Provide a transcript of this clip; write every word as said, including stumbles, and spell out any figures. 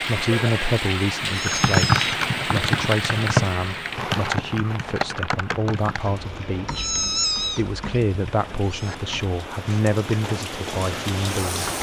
Not even a pebble recently displaced, not a trace on the sand, not a human footstep on all that part of the beach. It was clear that that portion of the shore had never been visited by a human being.